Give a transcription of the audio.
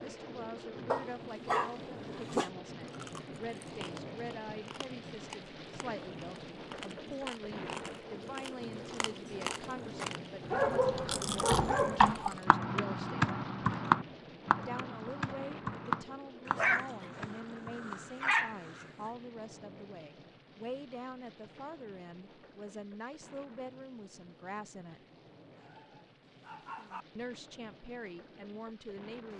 Mr. Wowzer reared up like an elephant with a camel's neck, red-faced, red-eyed, heavy-fisted, slightly wealthy, a born leader, divinely intended to be a congressman, but honors in real estate. Down a little way, the tunnel grew smaller and then remained the same size all the rest of the way. Way down at the farther end was a nice little bedroom with some grass in it. Nurse Champ Perry, and warm to the neighborly